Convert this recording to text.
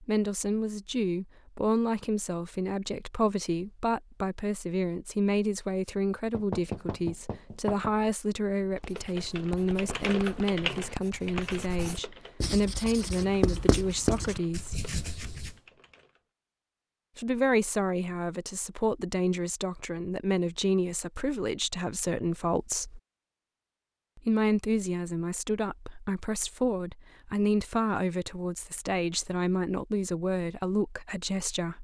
Mendelssohn was a Jew, born like himself in abject poverty, but by perseverance he made his way through incredible difficulties to the highest literary reputation among the most eminent men of his country and of his age, and obtained the name of the Jewish Socrates. Should be very sorry, however, to support the dangerous doctrine that men of genius are privileged to have certain faults. In my enthusiasm I stood up, I pressed forward, I leaned far over towards the stage that I might not lose a word, a look, a gesture.